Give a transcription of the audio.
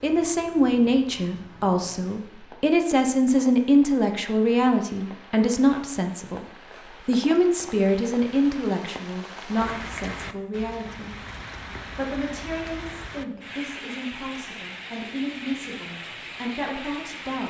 In the same way, nature, also, in its essence is an intellectual reality, and is not sensible. The human spirit is an intellectual, not sensible reality. But the materialists think this is impossible and inadmissible, and that without doubt